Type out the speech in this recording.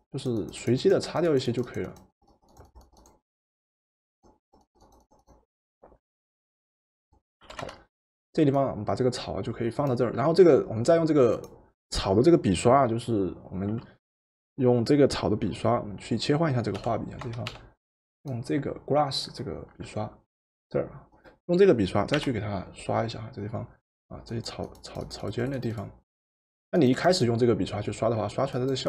就是随机的擦掉一些就可以了。好，这个地方我们把这个草就可以放到这儿，然后这个我们再用这个草的这个笔刷，就是我们用这个草的笔刷，我们去切换一下这个画笔啊，这地方用这个 Glass 这个笔刷，这儿用这个笔刷再去给它刷一下这地方啊，这些草尖的地方。那你一开始用这个笔刷去刷的话，刷出来的这个效